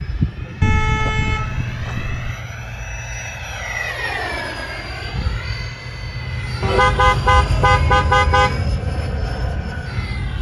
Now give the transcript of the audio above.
(no speech)